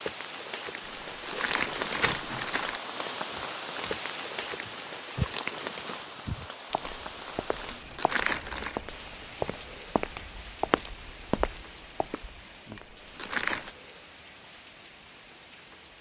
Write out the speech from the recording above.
(no speech)